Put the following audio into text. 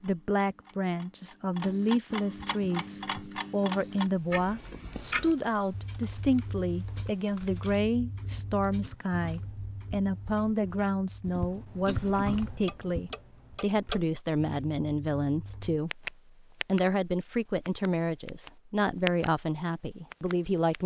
The black branches of the leafless trees over in the Bois stood out distinctly against the grey, stormy sky, and upon the ground snow was lying thickly. They had produced their madmen and villains, too, and there had been frequent intermarriages, not very often happy. I believe he liked